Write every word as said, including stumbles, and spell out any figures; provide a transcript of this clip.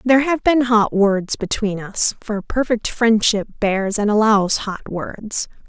There have been hot words between us, for perfect friendship bears and allows hot words.